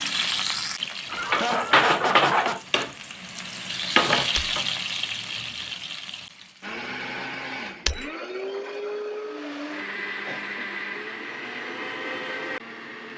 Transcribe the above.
(no speech)